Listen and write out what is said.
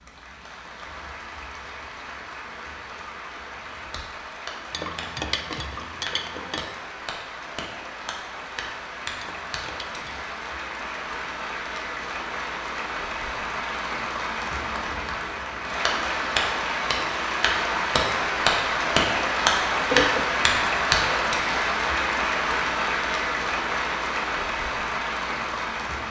(no speech)